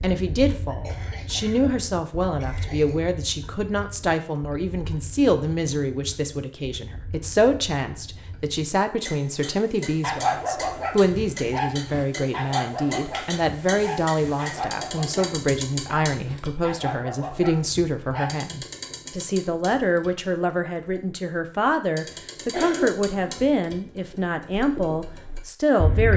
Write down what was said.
And if he did fall, she knew herself well enough to be aware that she could not stifle nor even conceal the misery which this would occasion her. It so chanced that she sat between Sir Timothy Beeswax, who in these days was a very great man indeed, and that very Dolly Longstaff, whom Silverbridge in his irony had proposed to her as a fitting suitor for her hand. To see the letter which her lover had written to her father, the comfort would have been, if not ample, still very